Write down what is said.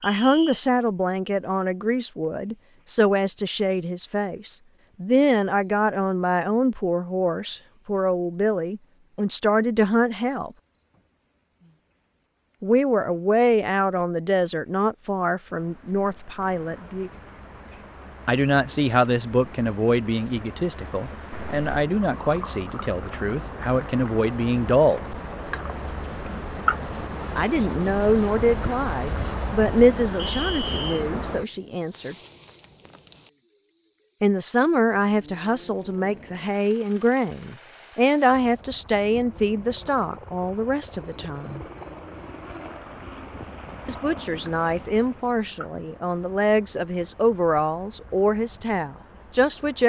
I hung the saddle blanket on a greasewood so as to shade his face. Then I got on my own poor horse, poor old Billy, and started to hunt help. We were away out on the desert, not far from North Pilot Butte. I do not see how this book can avoid being egotistical, and I do not quite see, to tell the truth, how it can avoid being dull. I didn't know, nor did Clyde, but Mrs. O'Shaughnessy knew, so she answered. In the summer, I have to hustle to make the hay and grain, and I have to stay and feed the stock all the rest of the time. His butcher's knife impartially on the legs of his overalls or his towel, just whichever